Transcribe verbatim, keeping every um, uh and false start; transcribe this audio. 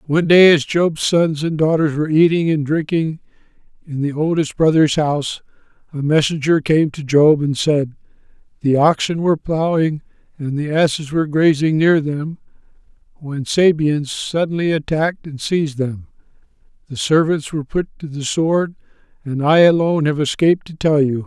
One day as Job's sons and daughters were eating and drinking in the oldest brother's house, a messenger came to Job and said, "The oxen were plowing and the asses were grazing near them, when Sabeans suddenly attacked and seized them. The servants were put to the sword, and I alone have escaped to tell you."